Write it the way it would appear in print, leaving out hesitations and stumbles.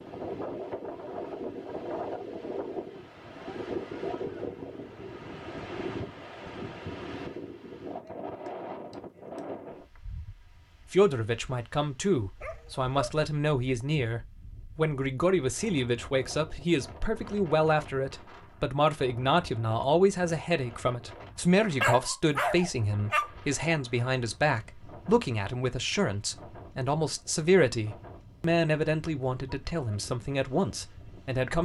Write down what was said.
Fyodorovich might come too, so I must let him know he is near. When Grigory Vasilyevich wakes up, he is perfectly well after it, but Marfa Ignatyevna always has a headache from it. Smerdyakov stood facing him, his hands behind his back, looking at him with assurance and almost severity. The man evidently wanted to tell him something at once, and had come